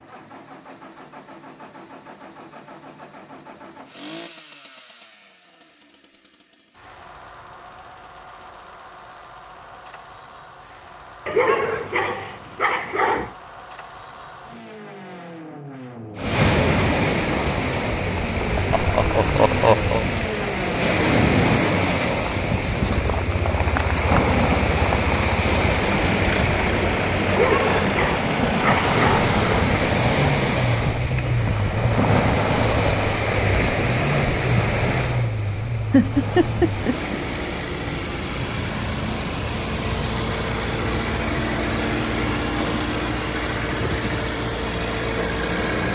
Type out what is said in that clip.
(no speech)